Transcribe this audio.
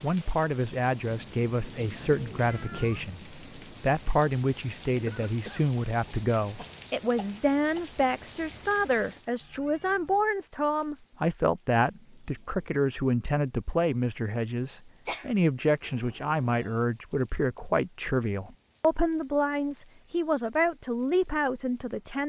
One part of his address gave us a certain gratification. That part in which he stated that he soon would have to go. It was Dan Baxter's father, as true as I'm born, Tom. I felt that, to cricketers who intended to play Mr. Hedges, any objections which I might urge would appear quite trivial. Open the blinds. He was about to leap out into the 10th